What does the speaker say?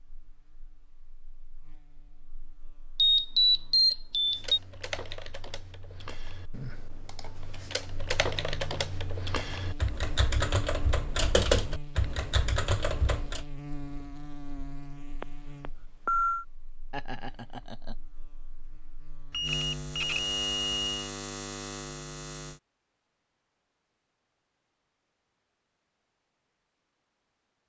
(no speech)